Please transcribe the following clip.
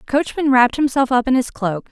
Coachman wrapped himself up in his cloak,